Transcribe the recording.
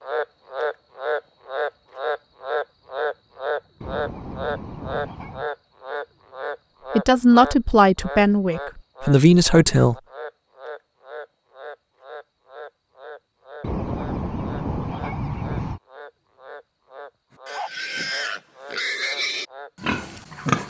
It does not apply to Benwick. From the Venus Hotel.